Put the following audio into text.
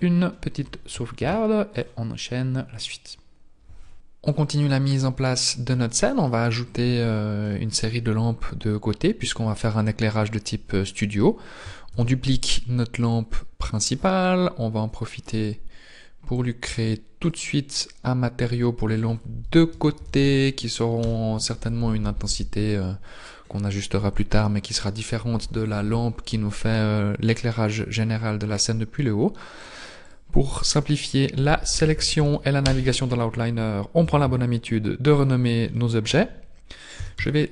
une petite sauvegarde et on enchaîne la suite. On continue la mise en place de notre scène, on va ajouter une série de lampes de côté puisqu'on va faire un éclairage de type studio. On duplique notre lampe principale, on va en profiter pour lui créer tout de suite un matériau pour les lampes de côté qui seront certainement une intensité qu'on ajustera plus tard mais qui sera différente de la lampe qui nous fait l'éclairage général de la scène depuis le haut. Pour simplifier la sélection et la navigation dans l'outliner, on prend la bonne habitude de renommer nos objets. Je vais